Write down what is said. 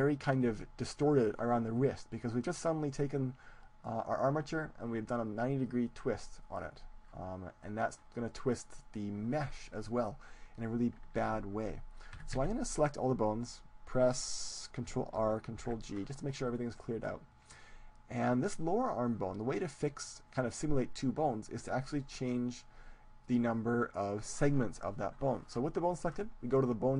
very kind of distorted around the wrist because we've just suddenly taken our armature and we've done a 90-degree twist on it. And that's going to twist the mesh as well in a really bad way. So I'm going to select all the bones, press Control-R, Control-G, just to make sure everything's cleared out. And this lower arm bone, the way to kind of simulate two bones is to actually change the number of segments of that bone. So with the bone selected, we go to the bone